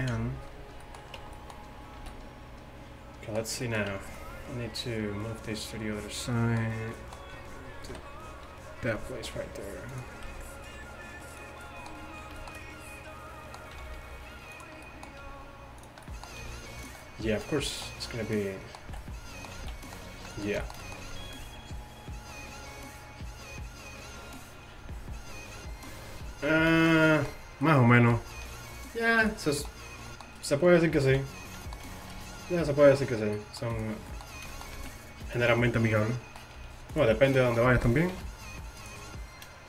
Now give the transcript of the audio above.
And okay, let's see now. I need to move this to the other side. To that place right there. Yeah, of course it's gonna be. Yeah. Más o menos. Ya, se puede decir que sí. Ya se puede decir que sí. Son generalmente amigables. Bueno, depende de dónde vayas también.